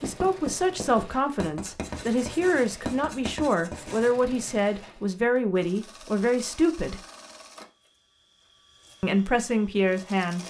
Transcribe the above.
He spoke with such self-confidence that his hearers could not be sure whether what he said was very witty or very stupid. And pressing Pierre's hand,